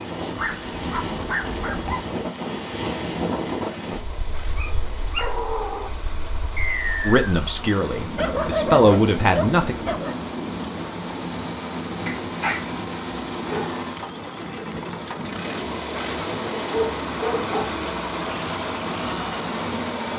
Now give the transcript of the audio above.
Written obscurely. This fellow would have had nothing...